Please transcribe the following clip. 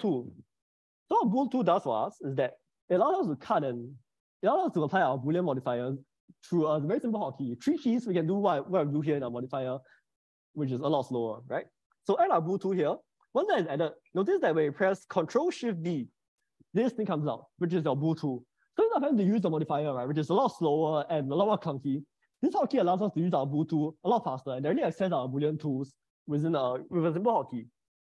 tool. So what bool tool does for us is that it allows us to cut and it allows us to apply our Boolean modifier through a very simple hotkey. 3 keys, we can do what we do here in our modifier, which is a lot slower, right? So add our bool tool here. Once that is added, notice that when you press Ctrl-Shift-D, this thing comes out, which is your bool tool. So instead of having to use the modifier, right, which is a lot slower and a lot more clunky, this hotkey allows us to use our bool tool a lot faster and directly access our Boolean tools with a simple hotkey.